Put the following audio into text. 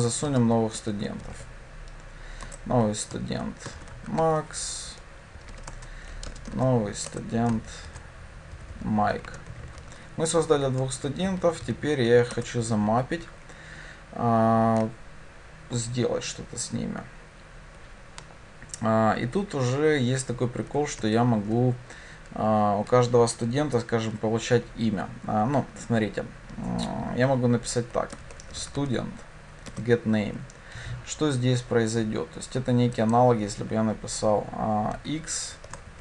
Засунем новых студентов. Новый студент Макс. Новый студент Майк. Мы создали двух студентов. Теперь я их хочу замапить. Сделать что-то с ними. И тут уже есть такой прикол, что я могу у каждого студента, скажем, получать имя. Ну, смотрите, я могу написать так: student get name. Что здесь произойдет? То есть это некий аналог, если бы я написал x